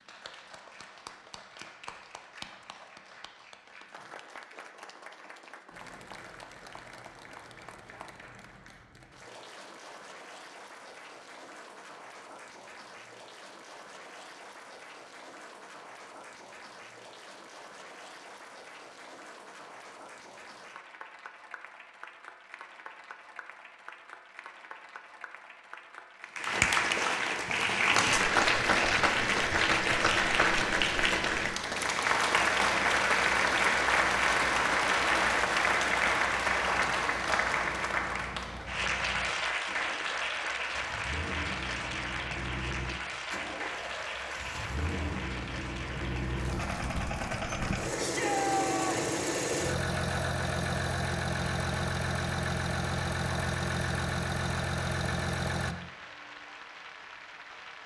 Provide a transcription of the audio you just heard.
(no speech)